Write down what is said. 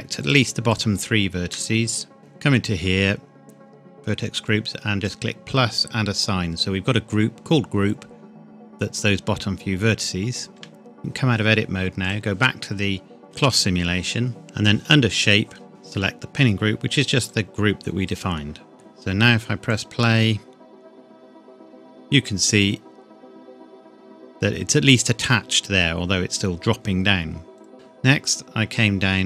at least the bottom 3 vertices. Come into here, vertex groups, and just click plus and assign. So we've got a group called group that's those bottom few vertices. You can come out of edit mode now, go back to the cloth simulation, and then under shape select the pinning group, which is just the group that we defined. So now if I press play, you can see that it's at least attached there, although it's still dropping down. Next, I came down